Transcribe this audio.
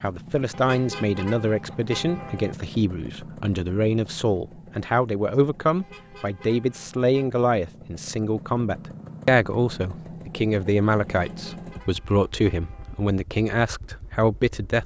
how the Philistines made another expedition against the Hebrews under the reign of Saul, and how they were overcome by David slaying Goliath in single combat. Agag also, the king of the Amalekites, was brought to him, and when the king asked how bitter death